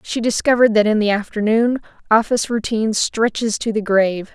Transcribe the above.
She discovered that in the afternoon, office routine stretches to the grave.